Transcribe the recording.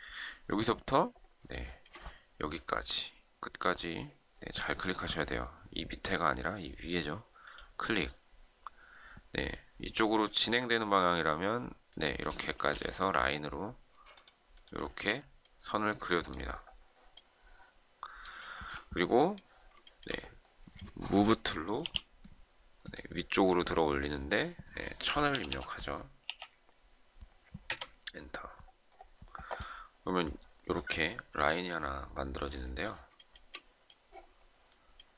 여기서부터 여기까지 끝까지 잘 클릭하셔야 돼요. 이 밑에가 아니라 이 위에죠. 클릭. 이쪽으로 진행되는 방향이라면 이렇게까지 해서 라인으로 이렇게 선을 그려둡니다. 그리고 무브 툴로 위쪽으로 들어 올리는데 1000을 입력하죠. 엔터. 그러면 이렇게 라인이 하나 만들어지는데요.